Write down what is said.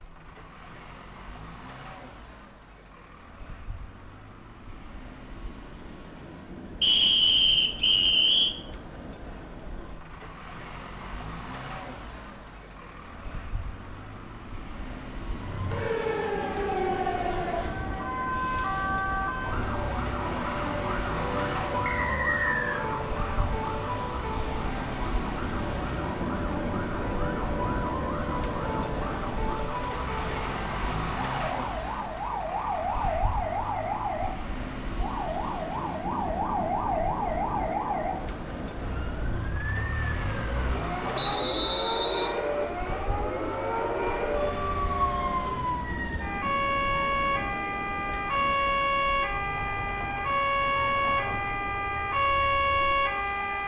(no speech)